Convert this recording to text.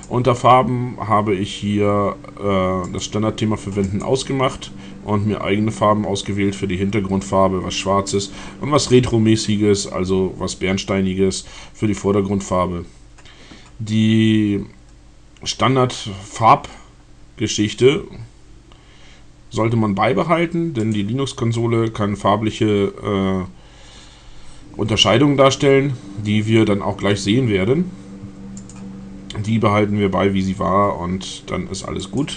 Unter Farben habe ich hier das Standardthema Verwenden ausgemacht und mir eigene Farben ausgewählt für die Hintergrundfarbe, was Schwarzes und was Retro-mäßiges, also was Bernsteiniges für die Vordergrundfarbe. Die Standard-Farbgeschichte sollte man beibehalten, denn die Linux-Konsole kann farbliche Unterscheidungen darstellen, die wir dann auch gleich sehen werden. Die behalten wir bei, wie sie war, und dann ist alles gut.